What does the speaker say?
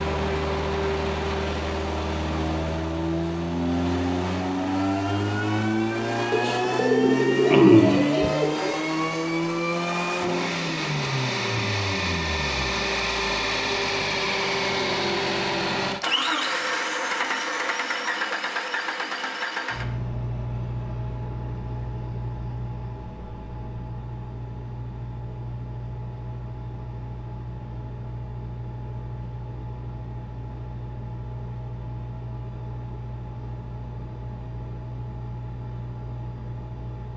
(no speech)